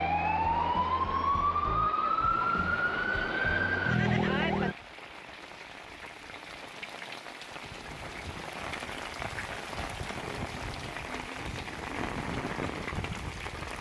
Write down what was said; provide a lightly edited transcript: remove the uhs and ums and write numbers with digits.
(no speech)